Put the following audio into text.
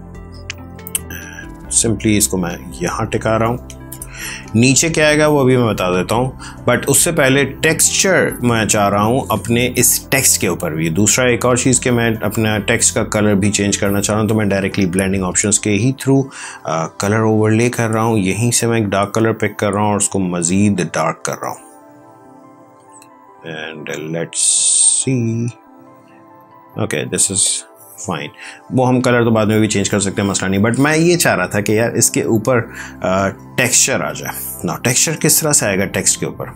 Simply इसको मैं यहाँ टिका रहा हूँ। नीचे क्या आएगा वो अभी मैं बता देता हूँ, बट उससे पहले टेक्सचर मैं चाह रहा हूँ अपने इस टेक्स्ट के ऊपर भी। दूसरा एक और चीज़ कि मैं अपना टेक्स्ट का कलर भी चेंज करना चाह रहा हूँ, तो मैं डायरेक्टली ब्लेंडिंग ऑप्शंस के ही थ्रू कलर ओवरले कर रहा हूँ। यहीं से मैं एक डार्क कलर पिक कर रहा हूँ और उसको मज़ीद डार्क कर रहा हूँ। And let's see, okay this is fine. वो हम कलर तो बाद में भी चेंज कर सकते हैं, मसला नहीं, बट मैं ये चाह रहा था कि यार इसके ऊपर टेक्सचर आ जाए ना। टेक्सचर किस तरह से आएगा टेक्स्ट के ऊपर?